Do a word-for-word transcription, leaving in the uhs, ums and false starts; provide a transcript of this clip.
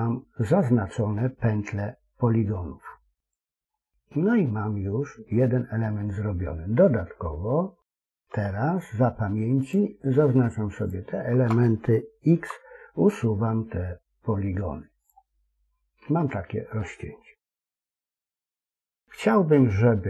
Mam zaznaczone pętle poligonów. No i mam już jeden element zrobiony. Dodatkowo teraz za pamięci zaznaczam sobie te elementy X, usuwam te poligony. Mam takie rozcięcie. Chciałbym, żeby